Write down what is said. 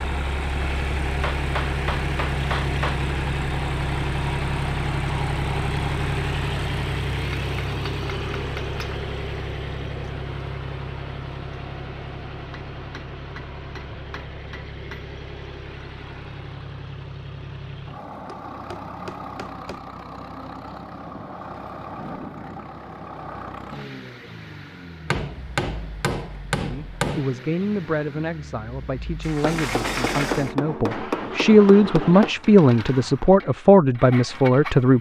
Who was gaining the bread of an exile by teaching languages in Constantinople. She alludes with much feeling to the support afforded by Miss Fuller to the